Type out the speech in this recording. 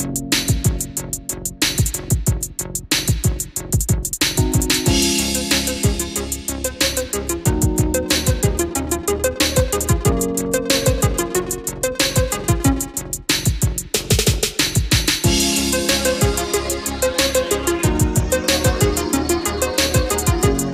(no speech)